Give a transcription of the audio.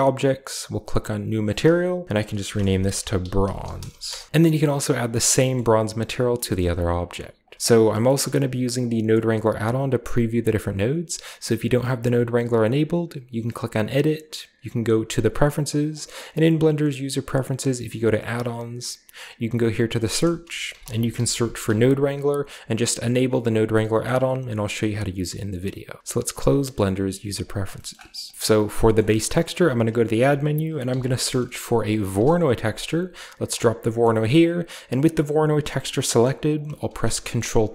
objects, we'll click on new material, and I can just rename this to bronze. And then you can also add the same bronze material to the other object. So I'm also going to be using the Node Wrangler add-on to preview the different nodes. So if you don't have the Node Wrangler enabled, you can click on Edit, you can go to the Preferences, and in Blender's User Preferences, if you go to Add-ons, you can go here to the Search, and you can search for Node Wrangler, and just enable the Node Wrangler add-on, and I'll show you how to use it in the video. So let's close Blender's User Preferences. So for the base texture, I'm going to go to the Add menu, and I'm going to search for a Voronoi texture. Let's drop the Voronoi here, and with the Voronoi texture selected, I'll press Ctrl